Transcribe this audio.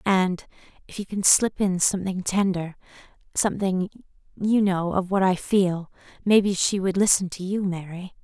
And if you can slip in something tender, something, of what I feel, maybe she would listen to you, Mary.